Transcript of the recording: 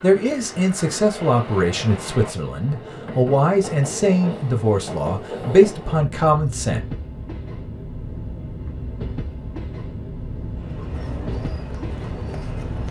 There is, in successful operation in Switzerland, a wise and sane divorce law based upon common sense.